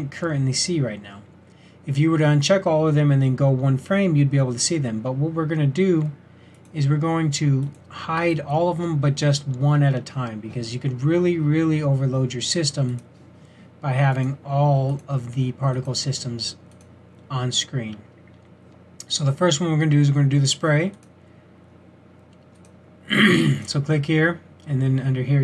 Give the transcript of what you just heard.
currently see right now. If you were to uncheck all of them and then go one frame, you'd be able to see them. But what we're going to do is we're going to hide all of them, but just one at a time, because you could really overload your system by having all of the particle systems on screen. So the first one we're going to do is we're going to do the spray. So click here, and then under here